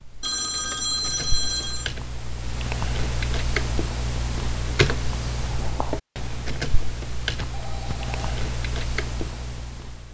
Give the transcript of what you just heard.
(no speech)